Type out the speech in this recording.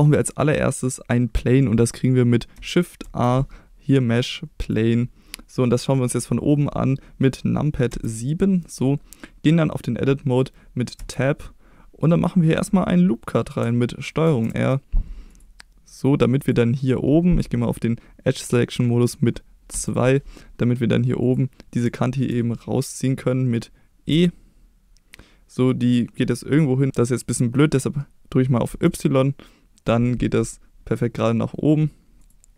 brauchen wir als allererstes ein Plane und das kriegen wir mit Shift-A, hier Mesh Plane. So, und das schauen wir uns jetzt von oben an mit Numpad 7. So, gehen dann auf den Edit-Mode mit Tab und dann machen wir hier erstmal einen Loop-Cut rein mit STRG R. So, damit wir dann hier oben, ich gehe mal auf den Edge-Selection-Modus mit 2, damit wir dann hier oben diese Kante hier eben rausziehen können mit E. So, die geht jetzt irgendwo hin. Das ist jetzt ein bisschen blöd, deshalb drücke ich mal auf Y. Dann geht das perfekt gerade nach oben.